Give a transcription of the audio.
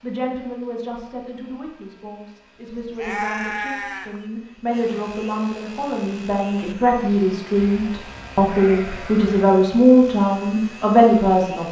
The gentleman who has just stepped into the witness box is Mr. Alexander Chilton, manager of the London Colony Bank in Threadneedle Street, which is a very small town, of any person of